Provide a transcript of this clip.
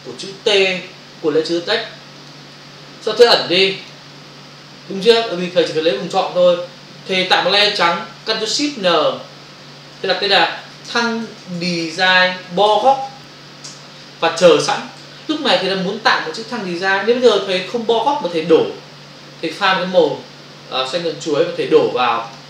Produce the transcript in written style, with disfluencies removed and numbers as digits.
của chữ T của lấy chữ text. Sao thế ẩn đi, đúng chưa? Bởi vì thầy chỉ cần lấy vùng chọn thôi. Thì tạo một layer trắng, căn cho Shift N, thì đặt tên là thăng design box và chờ sẵn. Lúc này thì là muốn tạo một chữ thăng design. Nếu bây giờ thầy không box mà thầy đổ, thầy pha cái màu xanh ngần chuối và thầy đổ vào